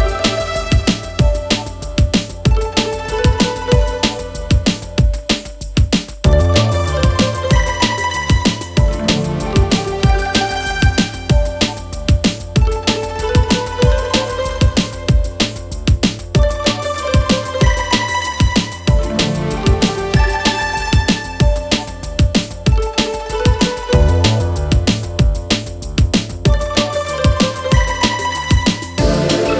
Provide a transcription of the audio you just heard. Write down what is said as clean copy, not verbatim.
(no speech)